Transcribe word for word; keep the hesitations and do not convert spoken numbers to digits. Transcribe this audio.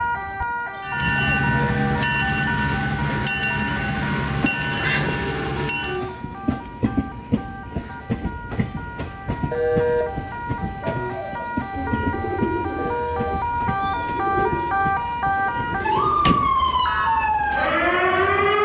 (no speech)